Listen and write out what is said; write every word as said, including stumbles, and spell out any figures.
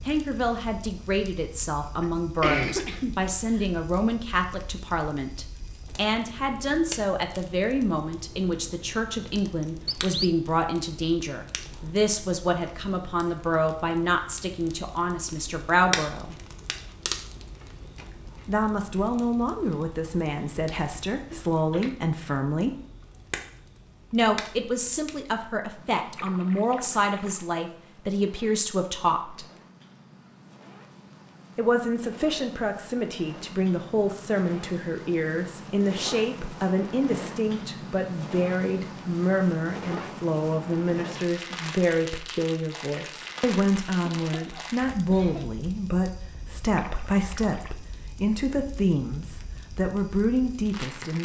Tankerville had degraded itself among boroughs by sending a Roman Catholic to Parliament, and had done so at the very moment in which the Church of England was being brought into danger. This was what had come upon the borough by not sticking to honest Mister Browborough. "Thou must dwell no longer with this man," said Hester, slowly and firmly. No, it was simply of her effect on the moral side of his life that he appears to have talked. It was in sufficient proximity to bring the whole sermon to her ears in the shape of an indistinct but varied murmur and flow of the minister's very peculiar voice. They went onward, not boldly, but step by step, into the themes that were brooding deepest in